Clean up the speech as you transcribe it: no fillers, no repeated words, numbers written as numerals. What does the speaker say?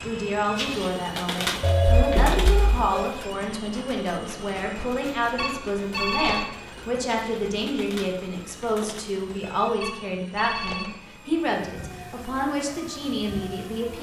Oh dear, I'll endure that moment. I went out into a hall of 420 windows, where, pulling out of his bosom the lamp, which after the danger he had been exposed to he always carried about him, he rubbed it, upon which the genie immediately appeared.